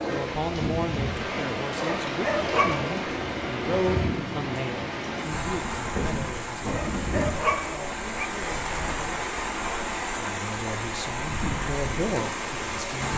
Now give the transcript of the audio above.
or upon the morn they took their horses with the queen, and rode unmailed to view the meadows as it were. While Ursula was on the left, and no more he saw nor bore against him